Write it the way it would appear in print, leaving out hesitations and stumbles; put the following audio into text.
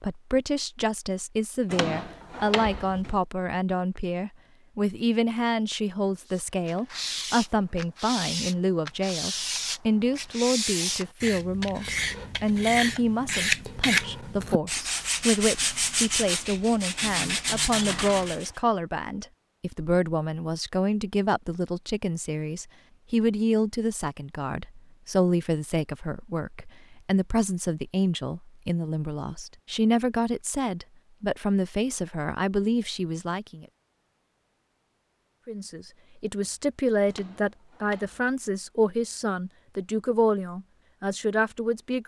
But British justice is severe, alike on pauper and on peer. With even hand she holds the scale, a thumping fine in lieu of jail. Induced Lord B to feel remorse, and learn he mustn't punch the force, with which he placed a warning hand upon the brawler's collar band. If the bird woman was going to give up the little chicken series, he would yield to the second guard, solely for the sake of her work, and the presence of the angel in the Limberlost. She never got it said, but from the face of her I believe she was liking it. Princes, it was stipulated that either Francis or his son, the Duke of Orleans, as should afterwards be